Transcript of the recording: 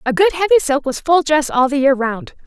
A good heavy silk was full dress all the year round.